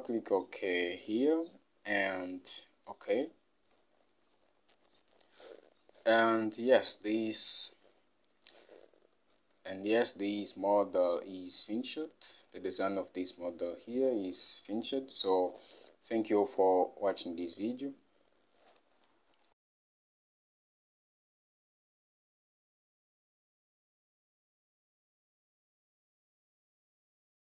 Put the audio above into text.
click OK here and OK. And yes, this model is finished. The design of this model here is finished. So thank you for watching this video.